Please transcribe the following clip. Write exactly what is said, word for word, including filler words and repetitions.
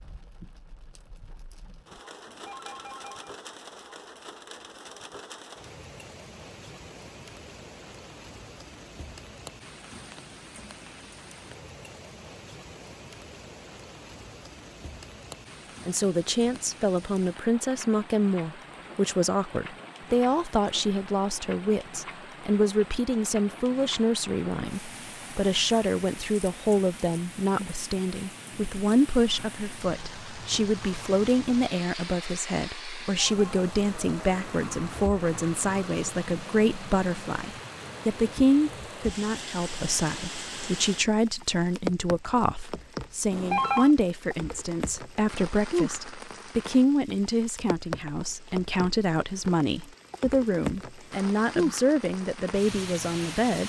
And so the chance fell upon the Princess Makemnoit, which was awkward. They all thought she had lost her wits, and was repeating some foolish nursery rhyme, but a shudder went through the whole of them, notwithstanding. With one push of her foot, she would be floating in the air above his head, or she would go dancing backwards and forwards and sideways like a great butterfly. Yet the king could not help a sigh, which he tried to turn into a cough, saying, one day, for instance, after breakfast, the king went into his counting house and counted out his money for the room, and not observing that the baby was on the bed,